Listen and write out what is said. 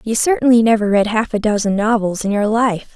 You certainly never read half a dozen novels in your life.